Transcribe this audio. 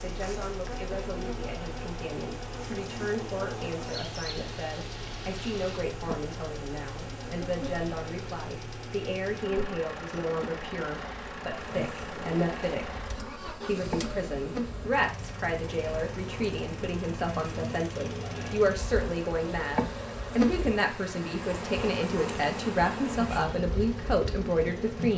They jumped on most irresolute at his companion, who returned for answer a sign that said, "I see no great harm in telling you now." And the Gendon replied. The air he inhaled was no longer pure, but thick and mephitic. He was in prison. "Rex!" cried the jailer, retreating and putting himself on the defensive. "You are certainly going mad." And who can that person be who has taken it into his head to wrap himself up in a blue coat embroidered with green?